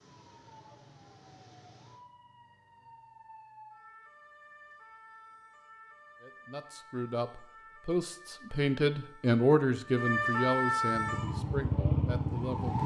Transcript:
Nuts screwed up, posts painted, and orders given for yellow sand to be sprinkled at the level